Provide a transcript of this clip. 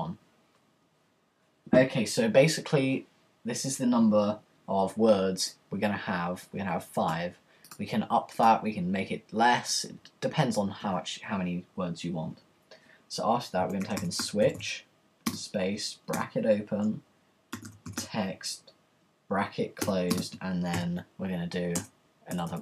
Okay, so basically this is the number of words we're going to have. We're going to have 5. We can up that, we can make it less. It depends on how many words you want. So after that, we're going to type in switch, space, bracket open, text, bracket closed, and then we're going to do another